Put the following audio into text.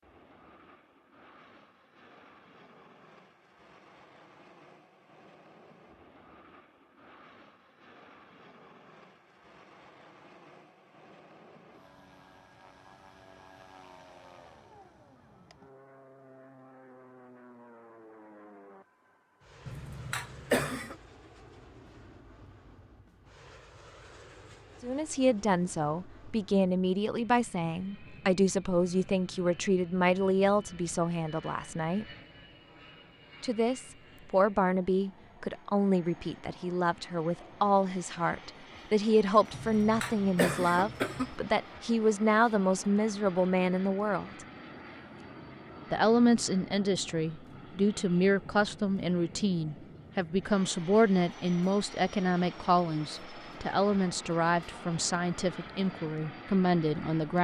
As soon as he had done so, began immediately by saying, "I do suppose you think you were treated mightily ill to be so handled last night?" To this, poor Barnaby could only repeat that he loved her with all his heart, that he had hoped for nothing in his love, but that he was now the most miserable man in the world. The elements in industry, due to mere custom and routine, have become subordinate in most economic callings to elements derived from scientific inquiry, commended on the ground